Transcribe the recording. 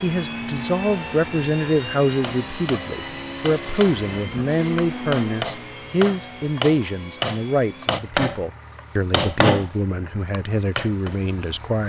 He has dissolved representative houses repeatedly for opposing with manly firmness his invasions on the rights of the people. Clearly the old woman who had hitherto remained as quiet